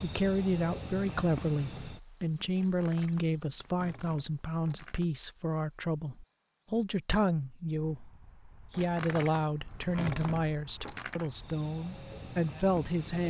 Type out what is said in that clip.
We carried it out very cleverly, and Chamberlain gave us 5,000 pounds apiece for our trouble. Hold your tongue, you, he added aloud, turning to Myers, to Whittlestone, and felt his hand.